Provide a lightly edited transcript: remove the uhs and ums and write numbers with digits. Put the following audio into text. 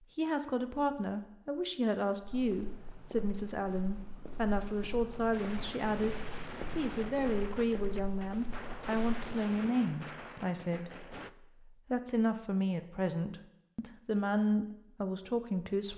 "He has got a partner. I wish he had asked you," said Mrs. Allen, and after a short silence she added, "He is a very agreeable young man." "I want to know your name," I said. "That's enough for me at present." The man I was talking to